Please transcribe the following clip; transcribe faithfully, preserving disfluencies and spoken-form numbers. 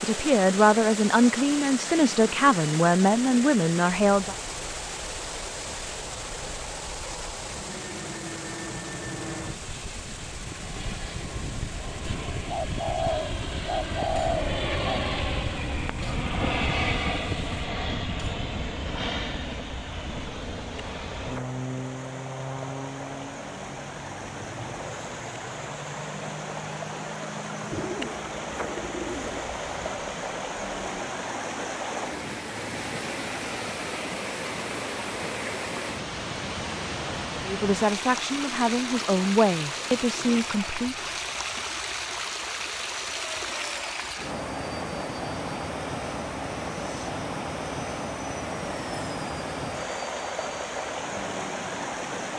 It appeared rather as an unclean and sinister cavern where men and women are held by... for the satisfaction of having his own way. It seemed complete.